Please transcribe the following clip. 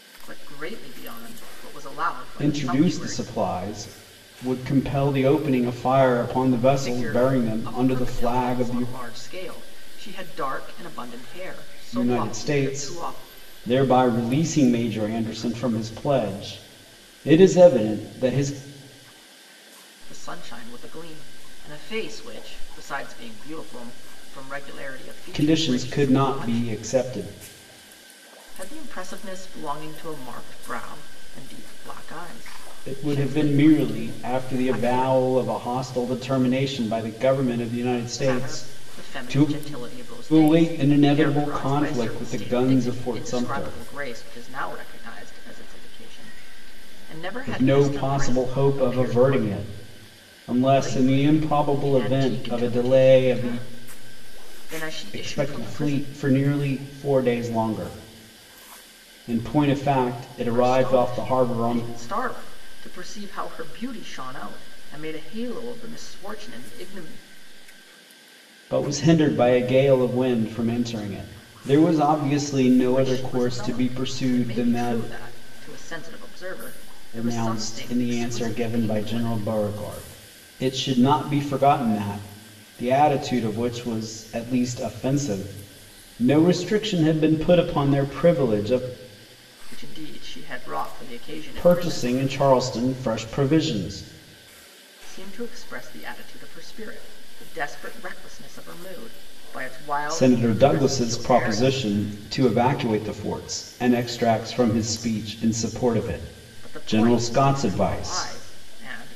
but greatly beyond what was allowed. Introduce the supplies would compel the opening of fire upon the vessels bearing them under the flag of the large scale. She had dark and abundant hair, so United States, thereby releasing Major Anderson from his pledge. It is evident that the sunshine with a gleam, and a face which, besides being beautiful from regularity of feature, conditions could not be accepted. Had the impressiveness belonging to a marked brow and deep black eyes. It would have been merely after the avowal of a hostile determination by the government of the United States to await an inevitable conflict with the guns of Fort Sumter, with no possible hope of averting it, unless in the improbable event of a delay of the expected fleet for nearly 4 days longer. In point of fact, it arrived off the harbor on to perceive how her beauty shone out and made a halo of the misfortune and ignominy, but was hindered by a gale of wind from entering it. There was obviously no other course to be pursued than that to a sensitive observer announced in the answer given by General Beauregard. It should not be forgotten that, the attitude of which was at least offensive, no restriction had been put upon their privilege of she had brought for the occasion purchasing in Charleston fresh provisions. Seemed to express the attitude of her spirit, the desperate recklessness of her mood, by its wild... Senator Douglas's proposition to evacuate the forts, and extracts from his speech in support of it. General Scott's advice.